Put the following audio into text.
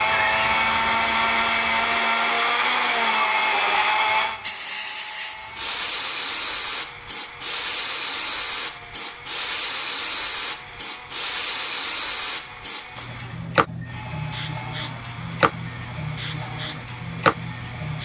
(no speech)